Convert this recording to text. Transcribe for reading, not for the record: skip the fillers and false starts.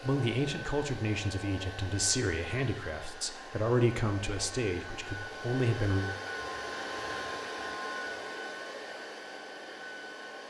Among the ancient cultured nations of Egypt and Assyria, handicrafts had already come to a stage which could only have been